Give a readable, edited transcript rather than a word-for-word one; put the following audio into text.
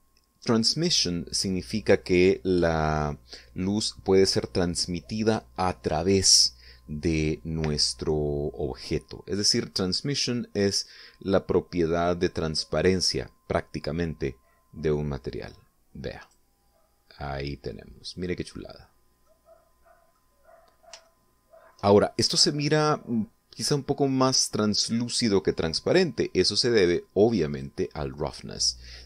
Transmission significa que la luz puede ser transmitida a través de nuestro objeto. Es decir, transmission es la propiedad de transparencia prácticamente de un material. Vea, ahí tenemos. Mire qué chulada. Ahora, esto se mira quizá un poco más translúcido que transparente. Eso se debe, obviamente, al roughness.